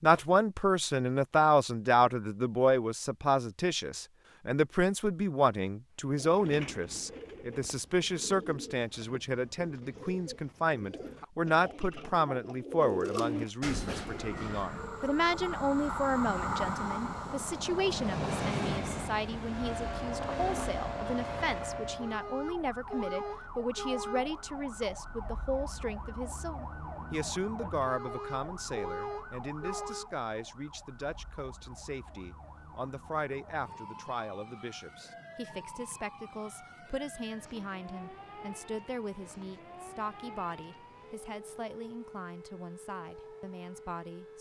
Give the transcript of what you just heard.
Not one person in 1,000 doubted that the boy was supposititious, and the prince would be wanting, to his own interests, if the suspicious circumstances which had attended the queen's confinement were not put prominently forward among his reasons for taking arms. But imagine only for a moment, gentlemen, the situation of this enemy of society when he is accused wholesale of an offense which he not only never committed, but which he is ready to resist with the whole strength of his soul. He assumed the garb of a common sailor, and in this disguise reached the Dutch coast in safety on the Friday after the trial of the bishops. He fixed his spectacles, put his hands behind him, and stood there with his neat, stocky body, his head slightly inclined to one side. The man's body